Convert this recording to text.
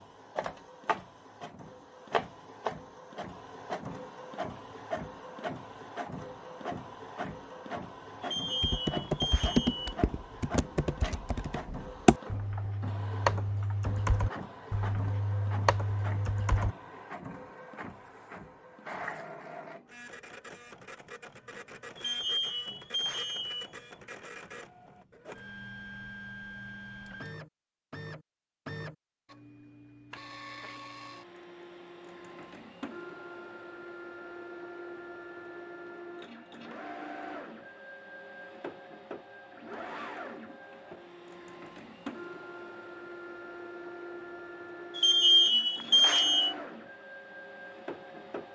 (no speech)